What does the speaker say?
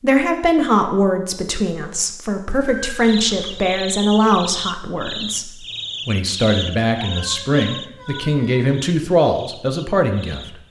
There have been hot words between us, for perfect friendship bears and allows hot words. When he started back in the spring, the king gave him 2 thralls as a parting gift.